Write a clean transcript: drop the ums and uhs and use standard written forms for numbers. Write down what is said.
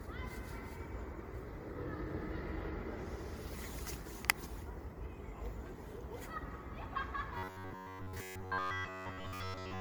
(no speech)